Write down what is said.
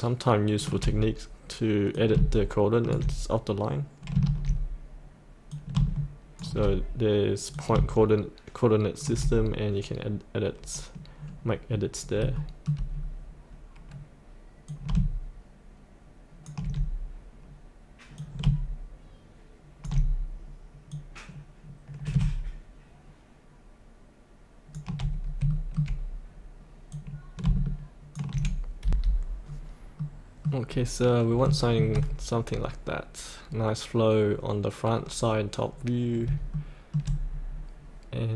sometimes useful techniques to edit the coordinates of the line. So there's point coordinate system, and you can make edits there. Okay, so we want something like that. Nice flow on the front side top view.